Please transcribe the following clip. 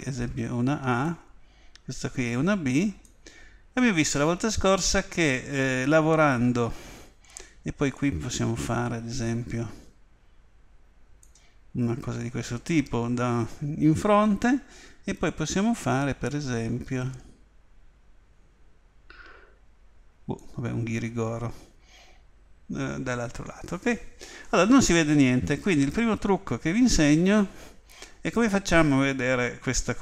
esempio una A, questa qui è una B. Abbiamo visto la volta scorsa che lavorando, e poi qui possiamo fare ad esempio una cosa di questo tipo in fronte, e poi possiamo fare per esempio un ghirigoro dall'altro lato, ok? Allora non si vede niente, quindi il primo trucco che vi insegno è come facciamo a vedere questa cosa.